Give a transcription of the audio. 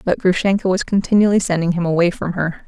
but Grushenka was continually sending him away from her.